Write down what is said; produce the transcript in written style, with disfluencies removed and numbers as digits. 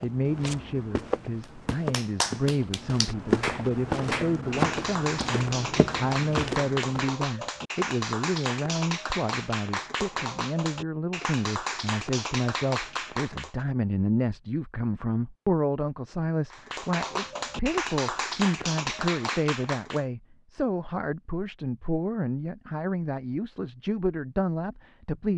It made me shiver, because I ain't as brave as some people, but if I showed the white feather, well, I know better than do that. It was a little round plug about as thick as the end of your little finger, and I says to myself, there's a diamond in the nest you've come from. Poor old Uncle Silas. Why, it's pitiful him trying to curry favor that way. So hard-pushed and poor, and yet hiring that useless Jupiter Dunlap to please